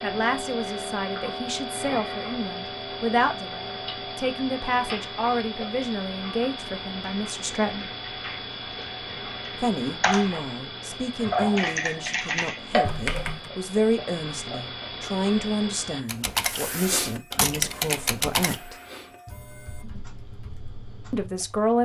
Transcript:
At last it was decided that he should sail for England without delay, taking the passage already provisionally engaged for him by Mr. Stretton. Fanny, meanwhile, speaking only when she could not help it, was very earnestly trying to understand what Mr. and Miss Crawford were at. Of this girl